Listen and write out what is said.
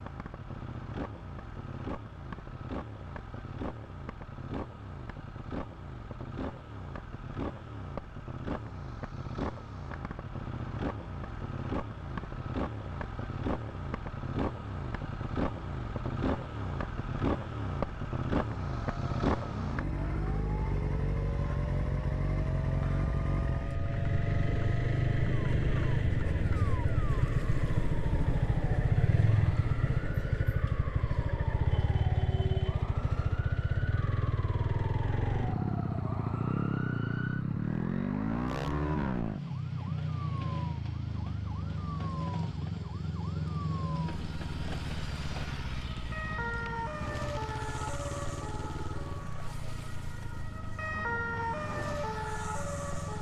(no speech)